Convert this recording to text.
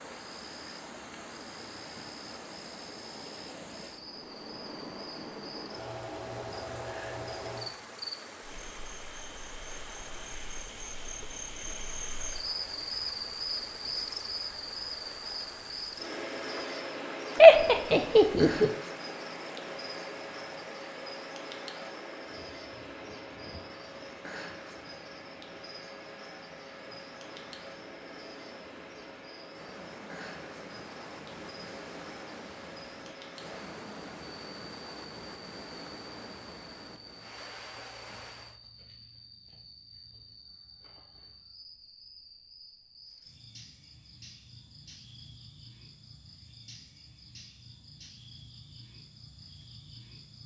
(no speech)